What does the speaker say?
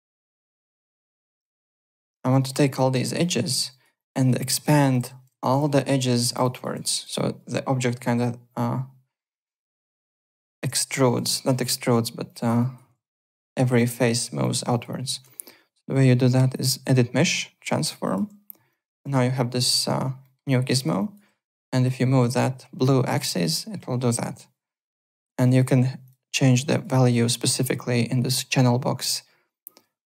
I want to take all these edges and expand all the edges outwards. So the object kind of extrudes, not extrudes, but every face moves outwards. The way you do that is edit mesh, transform. And now you have this new gizmo. And if you move that blue axis, it will do that. And you can change the value specifically in this channel box